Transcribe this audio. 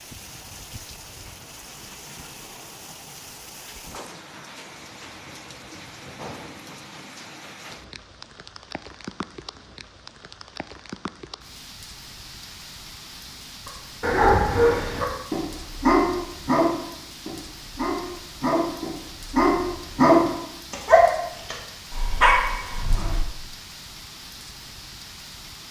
(no speech)